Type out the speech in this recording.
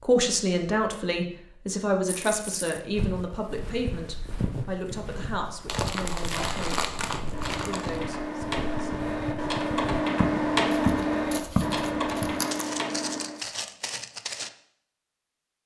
Cautiously and doubtfully, as if I was a trespasser even on the public pavement, I looked up at the house which was no more my home. Windows.